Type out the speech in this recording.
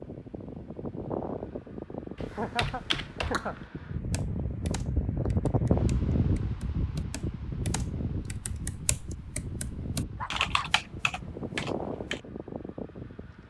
(no speech)